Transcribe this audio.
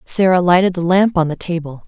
Sarah lighted the lamp on the table.